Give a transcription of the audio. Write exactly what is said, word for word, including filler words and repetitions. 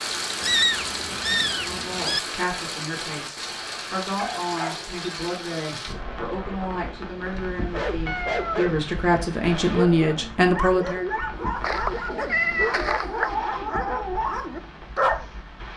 Castles in her face. Our gaunt arms painted blood red, her open light to the murderer and the thief, the aristocrats of ancient lineage, and the proletariat.